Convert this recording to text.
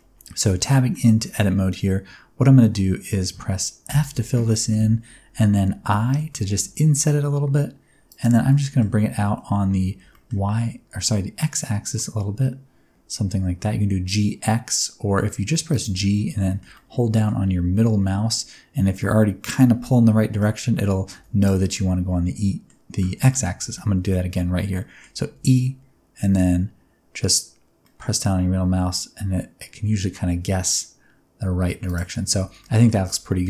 So tabbing into edit mode here, what I'm going to do is press F to fill this in, and then I to just inset it a little bit. And then I'm just going to bring it out on the the X axis a little bit, something like that. You can do GX, or if you just press G and then hold down on your middle mouse, and if you're already kind of pulling the right direction, it'll know that you want to go on the X axis. I'm going to do that again right here. So E, and then just press down on your middle mouse, and it can usually kind of guess the right direction. So I think that looks pretty good.